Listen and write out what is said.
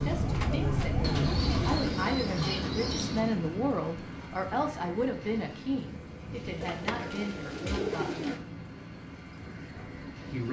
Just basic. I would either have been the richest man in the world, or else I would have been a king, if it had not been for your father.